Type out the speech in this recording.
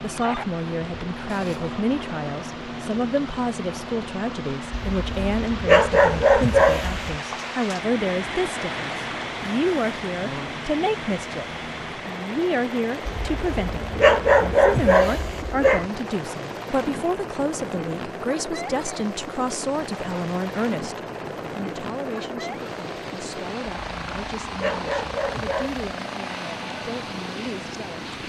The sophomore year had been crowded with many trials, some of them positive school tragedies, in which Anne and Grace had been principal actors. However, there is this difference. You are here to make mischief, and we are here to prevent it, and furthermore, are going to do so. But before the close of the week, Grace was destined to cross swords with Eleanor and Ernest, and the toleration she could feel was swallowed up in righteous indignation. The duty on Eleanor was built on the least jealous.